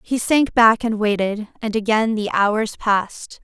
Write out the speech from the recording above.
He sank back and waited, and again the hours passed.